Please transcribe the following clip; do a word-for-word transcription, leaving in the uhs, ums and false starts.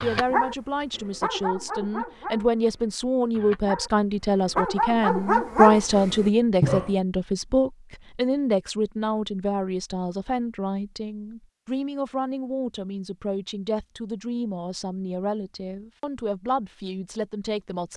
We are very much obliged to Mister Chilston, and when he has been sworn he will perhaps kindly tell us what he can. Bryce turned to the index at the end of his book, an index written out in various styles of handwriting. Dreaming of running water means approaching death to the dreamer or some near relative. Want to have blood feuds, let them take them outside